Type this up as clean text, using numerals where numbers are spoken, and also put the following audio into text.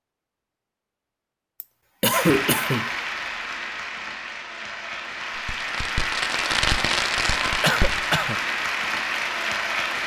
(no speech)